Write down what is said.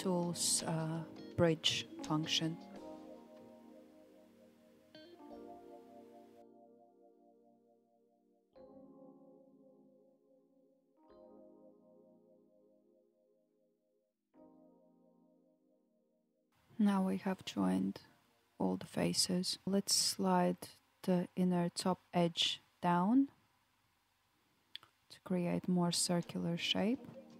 tools bridge function. Now we have joined all the faces. Let's slide the inner top edge down to create more circular shape.